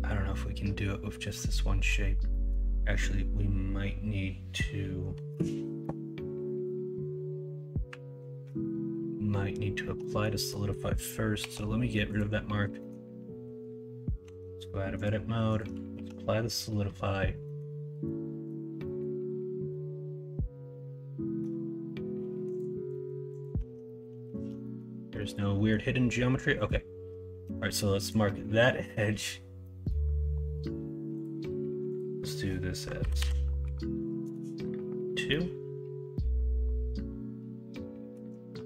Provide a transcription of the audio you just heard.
I don't know if we can do it with just this one shape. Actually, we might need to apply to solidify first. So let me get rid of that mark. Let's go out of edit mode. Let's apply the solidify. There's no weird hidden geometry. Okay. All right, so let's mark that edge. Let's do this as 2.